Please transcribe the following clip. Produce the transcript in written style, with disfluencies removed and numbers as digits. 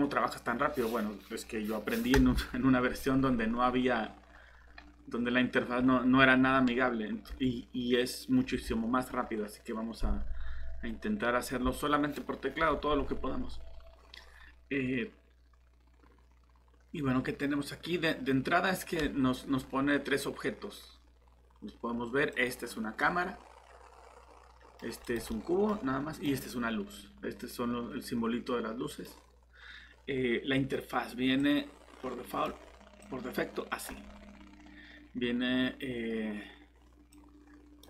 ¿Cómo trabajas tan rápido? Bueno, es que yo aprendí en una versión donde no había, donde la interfaz no era nada amigable y es muchísimo más rápido, así que vamos a intentar hacerlo solamente por teclado, todo lo que podamos. Y bueno, ¿qué tenemos aquí? De entrada es que nos pone 3 objetos. Los podemos ver. Esta es una cámara, este es un cubo nada más y esta es una luz. Este son el simbolito de las luces. La interfaz viene por defecto así. Viene